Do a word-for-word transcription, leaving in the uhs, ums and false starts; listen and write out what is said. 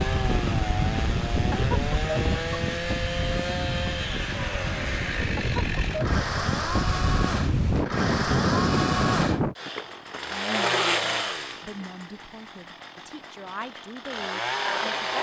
The mom departed. The teacher, I do believe, I forgot